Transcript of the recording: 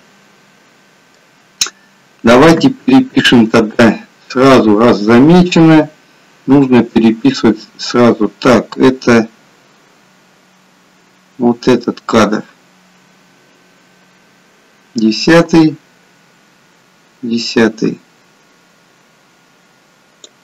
Давайте перепишем тогда сразу, раз замечено, нужно переписывать сразу. Так, это вот этот кадр. 10-й.